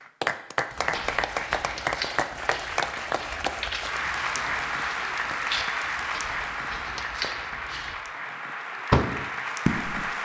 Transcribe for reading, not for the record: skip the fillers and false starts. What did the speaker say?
(no speech)